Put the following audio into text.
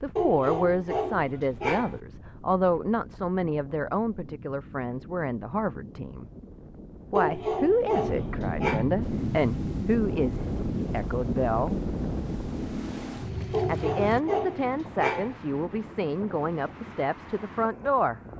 The 4 were as excited as the others, although not so many of their own particular friends were in the Harvard team. "Why, who is it?" cried Brenda. "And who is it?" echoed Belle. "At the end of the 10 seconds, you will be seen going up the steps to the front door."